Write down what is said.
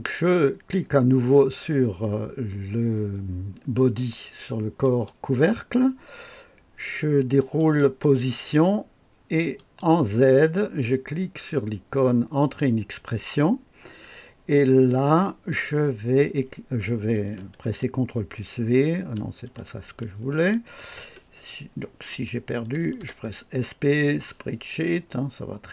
Je clique à nouveau sur le body, sur le corps couvercle. Je déroule position et en Z, je clique sur l'icône entrer une expression. Et là, je vais presser CTRL+V. Ah non, c'est pas ça ce que je voulais. Donc, si j'ai perdu, je presse SP, Spreadsheet, hein, ça va très